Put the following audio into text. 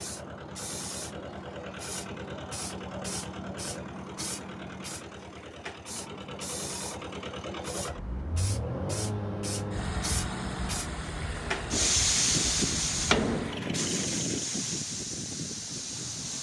(no speech)